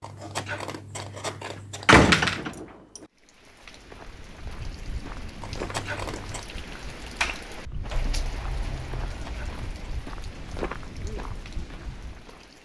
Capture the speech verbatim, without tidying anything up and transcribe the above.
(no speech)